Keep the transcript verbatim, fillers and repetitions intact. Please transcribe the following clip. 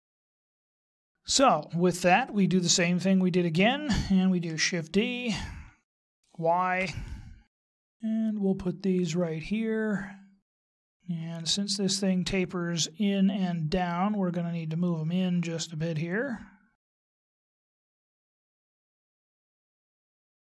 So with that, we do the same thing we did again, and we do Shift D, Y, and we'll put these right here. And since this thing tapers in and down, we're going to need to move them in just a bit here.